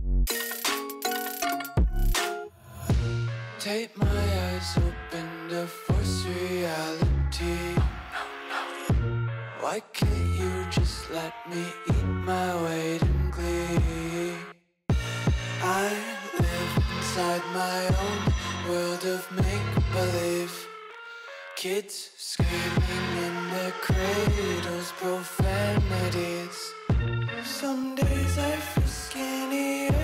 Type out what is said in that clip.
Take my eyes open to force reality. Why can't you just let me eat my weight in glee? I live inside my own world of make-believe. Kids screaming in their cradles, profanities. Some days I feel skinny.